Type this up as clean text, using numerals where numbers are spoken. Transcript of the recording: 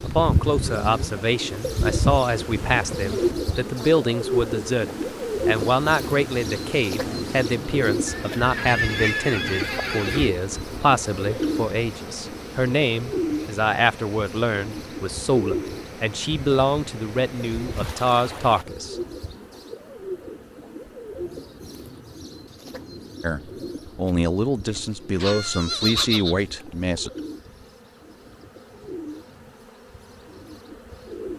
Upon closer observation, I saw as we passed them that the buildings were deserted, and while not greatly decayed, had the appearance of not having been tenanted for years, possibly for ages. Her name, as I afterward learned, was Sola, and she belonged to the retinue of Tars Tarkas. Only a little distance below some fleecy white masses.